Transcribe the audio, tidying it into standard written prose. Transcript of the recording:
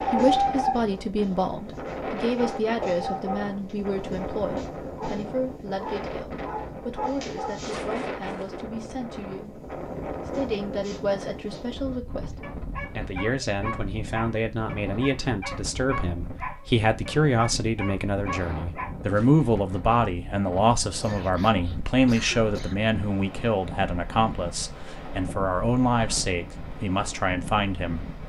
He wished his body to be embalmed. He gave us the address of the man we were to employ, Jennifer Ludgate Hill, with orders that his right hand was to be sent to you, stating that it was at your special request. At the year's end, when he found they had not made any attempt to disturb him, he had the curiosity to make another journey. The removal of the body and the loss of some of our money plainly show that the man whom we killed had an accomplice, and for our own lives' sake, we must try and find him.